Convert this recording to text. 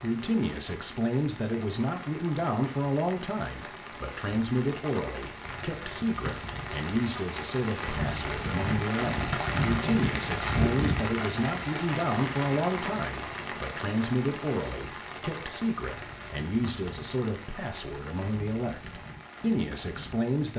Rutinius explains that it was not written down for a long time, but transmitted orally, kept secret, and used as a sort of password among the elect. Rutinius explains that it was not written down for a long time, but transmitted orally, kept secret, and used as a sort of password among the elect. Rutinius explains that